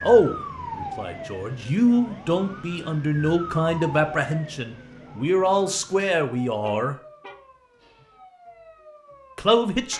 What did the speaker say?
"Oh," replied George, "you don't be under no kind of apprehension. We're all square, we are." Clove hitched